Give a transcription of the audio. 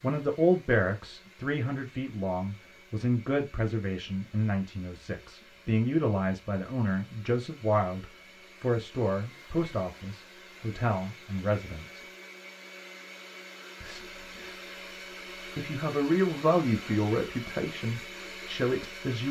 One of the old barracks, 300 feet long, was in good preservation in 1906, being utilized by the owner, Joseph Wild, for a store, post office, hotel, and residence. If you have a real value for your reputation, show it as you